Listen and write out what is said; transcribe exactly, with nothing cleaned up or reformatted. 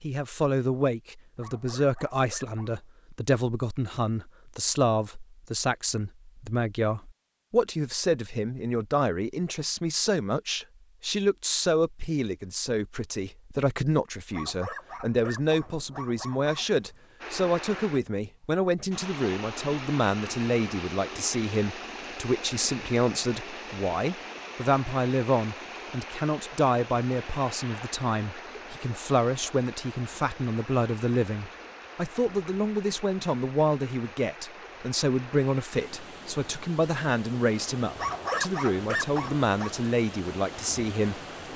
he have follow the wake of the Berserker Icelander, the devil-begotten Hun, the Slav, the Saxon, the Magyar. What you have said of him in your diary interests me so much. She looked so appealing and so pretty that I could not refuse her, and there was no possible reason why I should, so I took her with me. When I went into the room, I told the man that a lady would like to see him, to which he simply answered, "Why?" The vampire live on, and cannot die by mere passing of the time. He can flourish when that he can fatten on the blood of the living. I thought that the longer this went on, the wilder he would get, and so would bring on a fit, so I took him by the hand and raised him up. To the room, I told the man that a lady would like to see him,